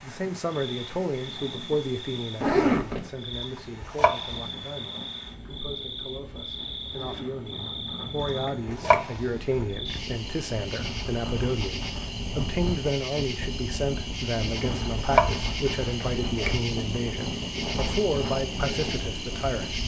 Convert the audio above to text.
The same summer, the Aetolians, who before the Athenian expedition had sent an embassy to Corinth and Lacedaemon, composed of Telephus, an Ophionian, Moriades, a Eurytanian, and Tisander, an Apodotian, obtained that an army should be sent them against Naupactus, which had invited the Athenian invasion. For by Pisistratus the tyrant,